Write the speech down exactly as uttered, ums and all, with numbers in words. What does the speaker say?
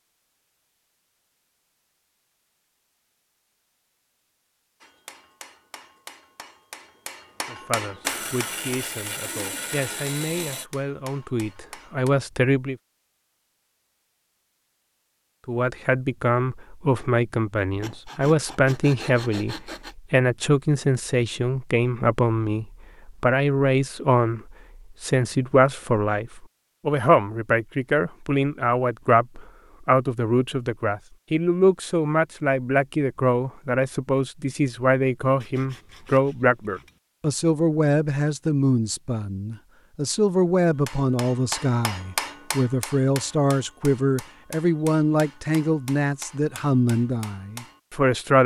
Fathers, which he isn't at all. Yes, I may as well own to it. I was terribly to what had become of my companions. I was panting heavily, and a choking sensation came upon me, but I raced on, since it was for life. "Over home," replied Creaker, pulling a wet grub out of the roots of the grass. He looked so much like Blacky the Crow that I suppose this is why they call him Crow Blackbird. A silver web has the moon spun, a silver web upon all the sky, where the frail stars quiver, every one like tangled gnats that hum and die. For a straw